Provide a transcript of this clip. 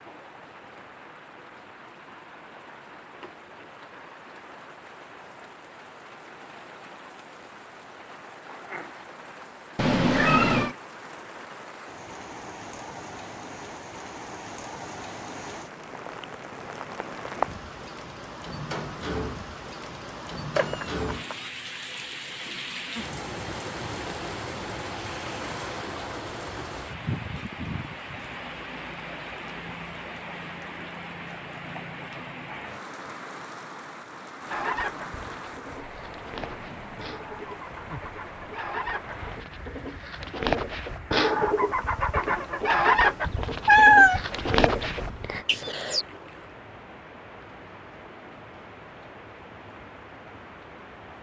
(no speech)